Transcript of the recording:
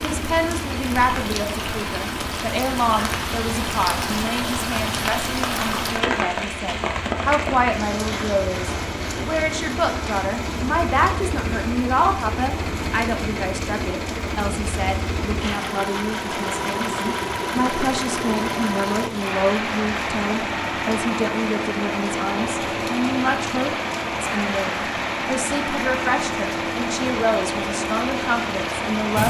His pen was moving rapidly up the paper, but ere long there was a pause, and laying his hand caressingly on the curly head, he said, "How quiet my little girl is. Where is your book, daughter?" "My back does not hurt me at all, Papa." "I don't think I struck it," Elsie said, looking up lovingly into his face. "My precious friend," he murmured in a low, moved tone, as he gently lifted her in his arms. "Are you much hurt?" exclaimed Ada. Her sleep had refreshed her, and she arose with a stronger confidence in the love